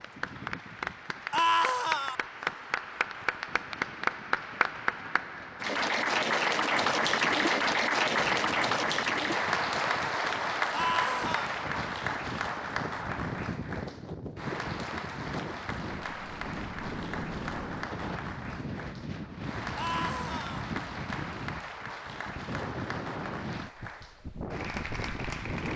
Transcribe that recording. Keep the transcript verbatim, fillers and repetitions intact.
Ah! Ah! Ah!